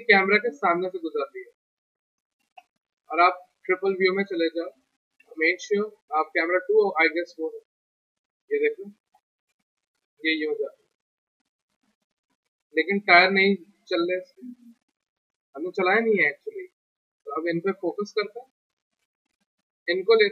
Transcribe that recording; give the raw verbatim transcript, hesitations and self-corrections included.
Camera के सामने से गुजरती है। और आप ट्रिपल व्यू में चले जाओ, मेक श्योर आप कैमरा टू आई गेस वो है, ये देखो ये यूं जाता है, लेकिन टायर नहीं चल रहे, हमने चलाया नहीं है एक्चुअली। तो अब इन पे फोकस करते हैं, इनको ले